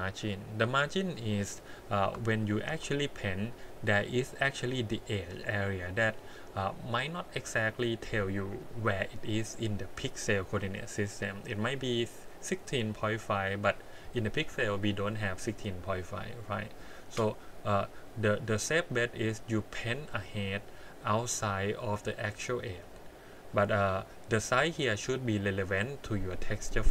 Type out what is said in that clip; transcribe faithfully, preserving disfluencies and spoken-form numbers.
margin. The margin is uh, when you actually paint, there is actually the edge area that uh, might not exactly tell you where it is in the pixel coordinate system. It might be sixteen point five, but in the pixel we don't have sixteen point five, right? So uh, the the safe bet is you paint ahead outside of the actual edge, but uh, the size here should be relevant to your texture